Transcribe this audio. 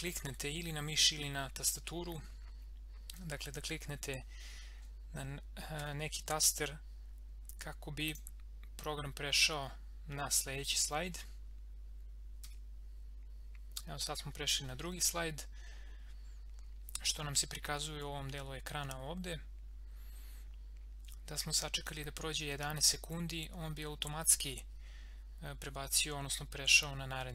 kliknete ili na miš ili na tastaturu, dakle da kliknete na neki taster kako bi program prešao na sljedeći slajd. Evo sad smo prešli na drugi slajd, što nam se prikazuje u ovom delu ekrana ovdje. Da smo sačekali da prođe 11 sekundi, on bi automatski prebacio, odnosno prešao na naredni